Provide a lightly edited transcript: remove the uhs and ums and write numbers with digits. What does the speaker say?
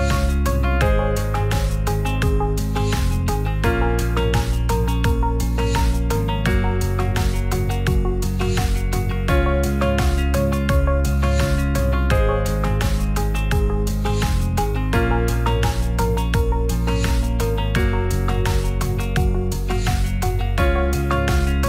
(no speech)